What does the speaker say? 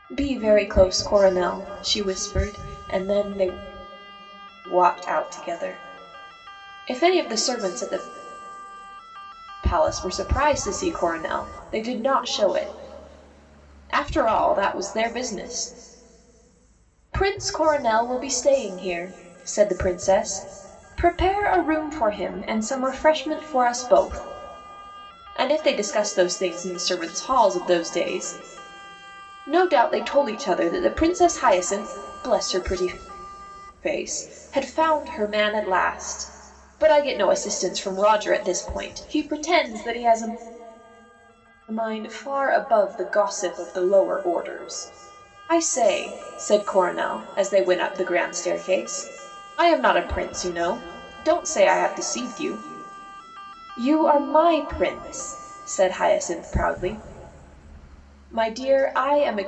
"Be very close, Coronel," she whispered, and then they walked out together. If any of the servants at the palace were surprised to see Coronel, they did not show it. After all, that was their business. "Prince Coronel will be staying here," said the princess. "Prepare a room for him and some refreshment for us both." And if they discussed those things in the servants' halls of those days, no doubt they told each other that the Princess Hyacinth, bless her pretty face, had found her man at last. But I get no assistance from Roger at this point. He pretends that he has a mind far above the gossip of the lower orders. "I say," said Coronel, as they went up the grand staircase, "I am not a prince, you know. Don't say I have deceived you." "You are my prince," said Hyacinth proudly. "My dear, I am a